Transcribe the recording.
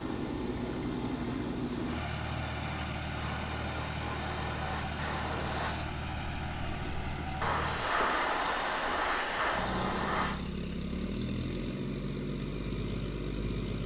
(no speech)